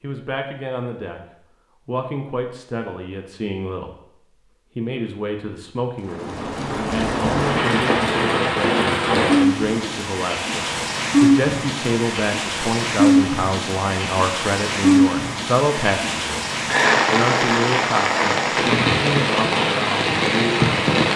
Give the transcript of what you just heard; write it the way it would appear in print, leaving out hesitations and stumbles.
He was back again on the deck, walking quite steadily yet seeing little. He made his way to the smoking room and drinks to the left. The jet ski cable back to 20,000 pounds lying our credit New York. Fellow passengers, an unfamiliar cockpit,